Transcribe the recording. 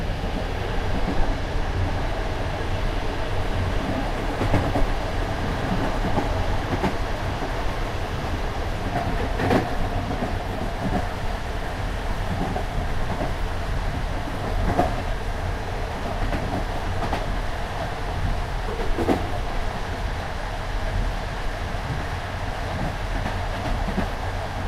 (no speech)